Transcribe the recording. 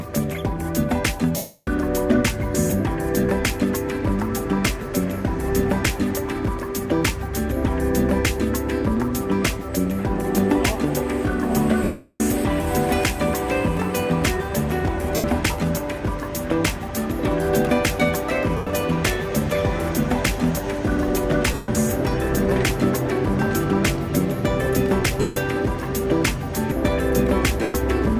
(no speech)